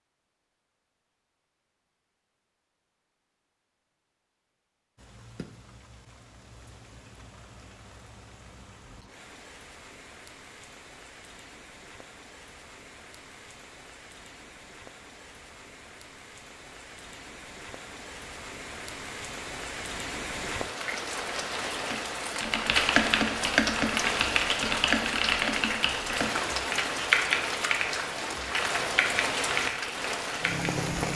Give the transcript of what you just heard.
(no speech)